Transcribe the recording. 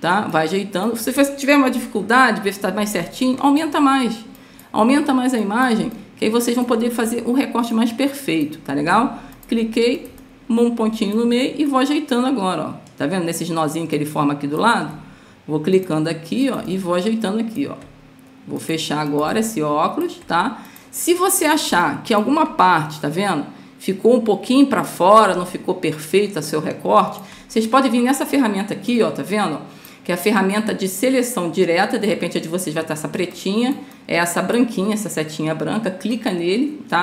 tá? Vai ajeitando. Se você tiver uma dificuldade, ver se está mais certinho, aumenta mais. Aumenta mais a imagem, que aí vocês vão poder fazer um recorte mais perfeito, tá legal? Cliquei, um pontinho no meio e vou ajeitando agora, ó. Tá vendo? Nesses nozinhos que ele forma aqui do lado, vou clicando aqui, ó, e vou ajeitando aqui, ó. Vou fechar agora esse óculos, tá? Se você achar que alguma parte, tá vendo? Ficou um pouquinho para fora, não ficou perfeito o seu recorte, vocês podem vir nessa ferramenta aqui, ó, tá vendo? Que é a ferramenta de seleção direta. De repente a de vocês vai estar essa pretinha, é essa branquinha, essa setinha branca, clica nele, tá?